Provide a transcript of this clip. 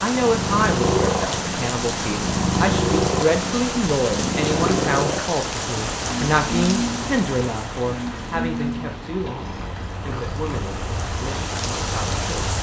I know if I was your cannibal thief, I should be dreadfully annoyed if anyone found fault with me for not being tender enough, or having been kept too long." "And that women of his condition must have children."